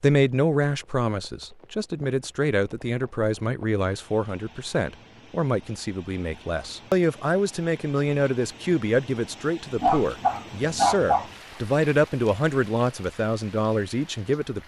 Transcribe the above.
They made no rash promises, just admitted straight out that the enterprise might realize 400%, or might conceivably make less. Tell you, if I was to make $1 million out of this QB, I'd give it straight to the poor. Yes, sir. Divide it up into 100 lots of $1,000 each and give it to the